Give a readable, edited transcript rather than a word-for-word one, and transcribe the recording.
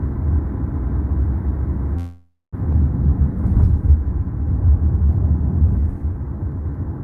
(no speech)